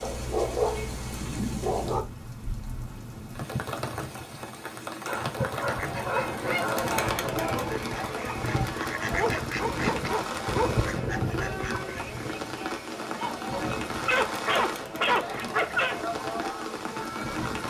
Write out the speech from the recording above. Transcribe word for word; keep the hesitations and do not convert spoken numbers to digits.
(no speech)